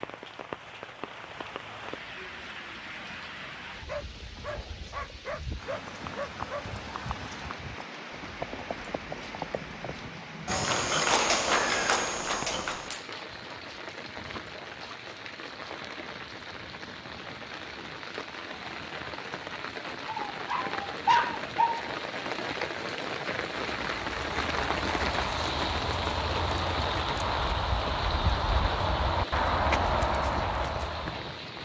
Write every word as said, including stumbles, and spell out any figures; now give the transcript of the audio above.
(no speech)